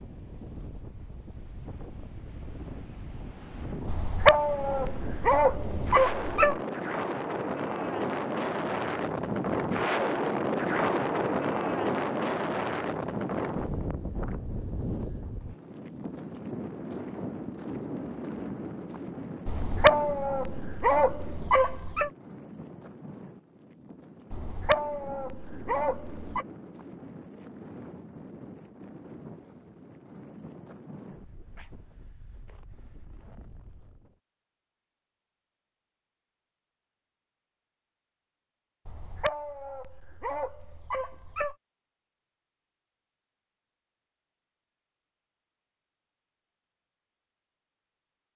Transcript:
(no speech)